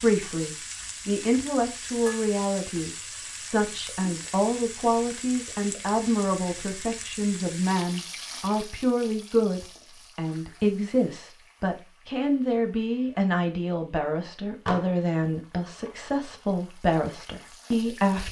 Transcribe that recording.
Briefly, the intellectual realities, such as all the qualities and admirable perfections of man, are purely good and exist. But can there be an ideal barrister other than a successful barrister? He, after